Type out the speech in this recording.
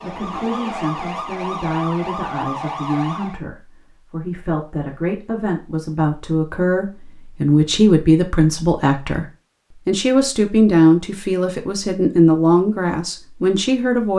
The concluding sentence fairly dilated the eyes of the young hunter, for he felt that a great event was about to occur in which he would be the principal actor. And she was stooping down to feel if it was hidden in the long grass when she heard a voice